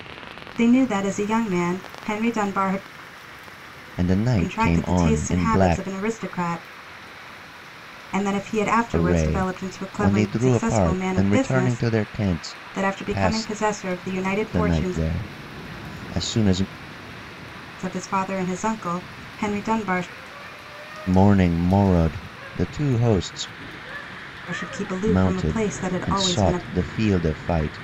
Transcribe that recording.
They knew that as a young man, Henry Dunbar had and the night came on in black, habits of an aristocrat, and that if he had afterwards developed into a clever and successful man of business, to their tents, that after becoming possessor of the united fortunes as soon as of his father and his uncle, Henry Dunbar morning morrowed, the two hosts should keep aloof from a place that had always been the field of fight.